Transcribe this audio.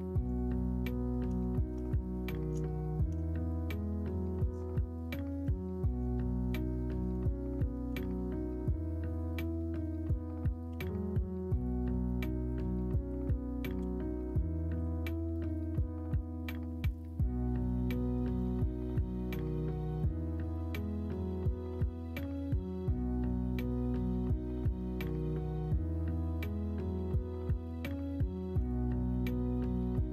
(no speech)